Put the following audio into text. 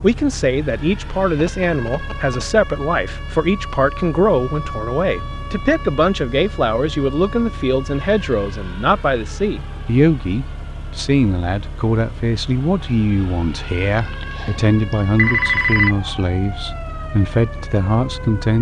We can say that each part of this animal has a separate life, for each part can grow when torn away. To pick a bunch of gay flowers, you would look in the fields and hedgerows, and not by the sea. The yogi, seeing the lad, called out fiercely, "What do you want here?" Attended by hundreds of female slaves, and fed to their heart's content.